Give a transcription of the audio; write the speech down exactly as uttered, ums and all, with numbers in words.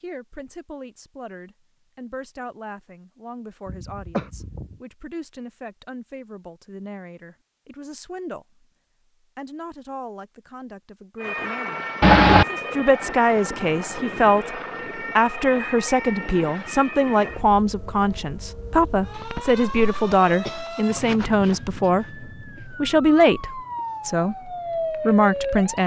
Here Prince Hippolyte spluttered, and burst out laughing long before his audience, which produced an effect unfavorable to the narrator. It was a swindle, and not at all like the conduct of a great man. In Princess Drubetskaya's case, he felt, after her second appeal, something like qualms of conscience. "Papa," said his beautiful daughter, in the same tone as before, "we shall be late." "So?" remarked Prince